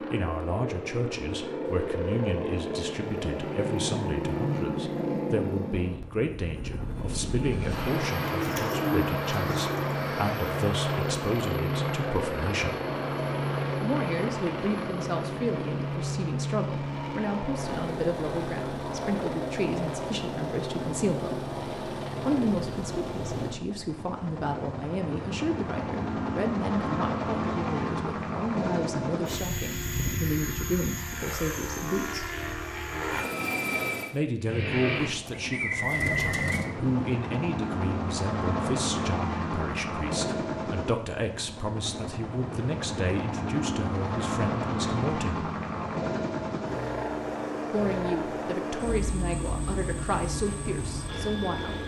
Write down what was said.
In our larger churches, where communion is distributed every Sunday to hundreds, there would be great danger of spilling a portion of the consecrated chalice and of thus exposing it to profanation. Warriors who had breathed themselves freely in the preceding struggle were now posted on a bit of level ground, sprinkled with trees in sufficient numbers to conceal them. One of the most conspicuous of the chiefs who fought in the Battle of Miami assured the writer that red men could not conquer the warriors with long knives and leather stocking, meaning the dragoons with their sabers and boots. Lady Delacour wished that she could find a gentleman who in any degree resembled this charming parish priest, and Dr. X promised that he would the next day introduce to her his friend Mr. Morton. Roaring youth, the victorious Magua uttered a cry so fierce, so wild,